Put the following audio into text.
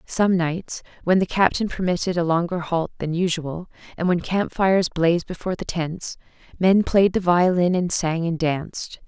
Some nights, when the captain permitted a longer halt than usual, and when campfires blazed before the tents, men played the violin and sang and danced.